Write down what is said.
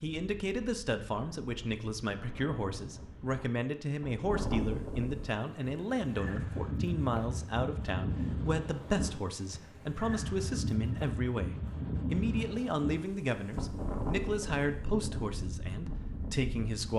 He indicated the stud farms at which Nicholas might procure horses, recommended to him a horse dealer in the town and a landowner 14 miles out of town who had the best horses, and promised to assist him in every way. Immediately on leaving the governor's, Nicholas hired post horses and, taking his squad